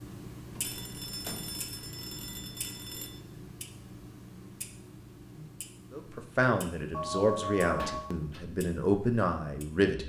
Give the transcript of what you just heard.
So profound that it absorbs reality, had been an open eye riveted